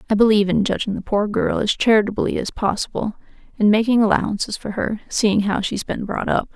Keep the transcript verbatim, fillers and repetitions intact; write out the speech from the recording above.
I believe in judging the poor girl as charitably as possible, and making allowances for her, seeing how she's been brought up.